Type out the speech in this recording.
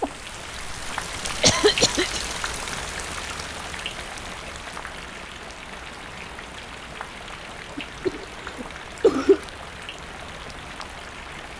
(no speech)